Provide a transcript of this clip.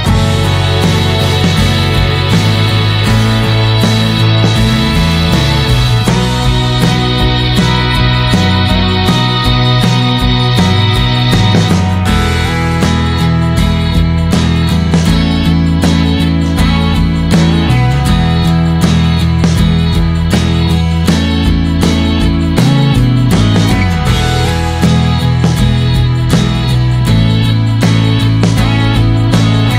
(no speech)